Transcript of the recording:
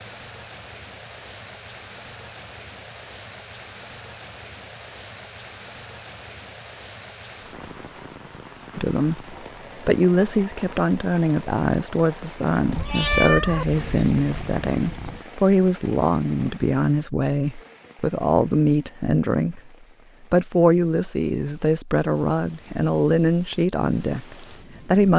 But Ulysses kept on turning his eyes towards the sun, as though to hasten his setting, for he was longing to be on his way with all the meat and drink. But for Ulysses they spread a rug and a linen sheet on deck, that he might